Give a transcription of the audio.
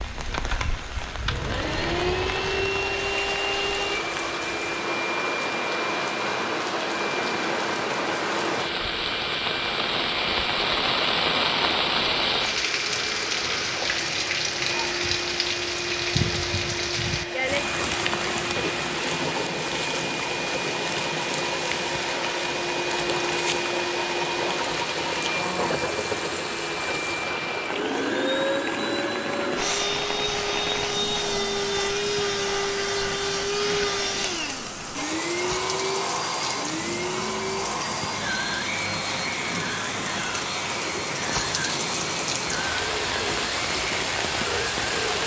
Yeah,